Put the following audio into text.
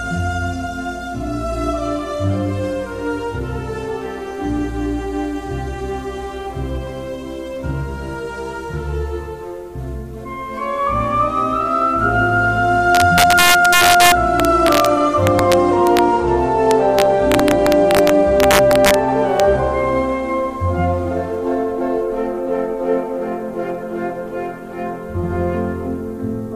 (no speech)